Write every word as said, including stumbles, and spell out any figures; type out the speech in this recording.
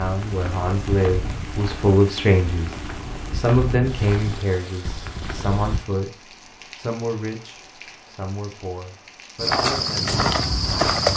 where Hans lived was full of strangers. Some of them came in carriages, some on foot, some were rich, some were poor, but all of them